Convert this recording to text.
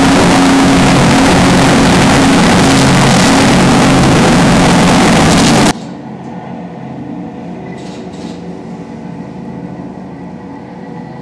(no speech)